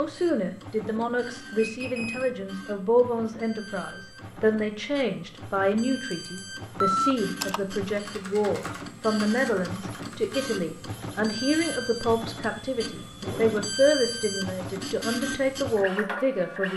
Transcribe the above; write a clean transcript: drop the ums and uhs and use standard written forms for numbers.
No sooner did the monarchs receive intelligence of Bourbon's enterprise than they changed, by a new treaty, the scene of the projected war from the Netherlands to Italy, and hearing of the Pope's captivity, they were further stimulated to undertake the war with vigour for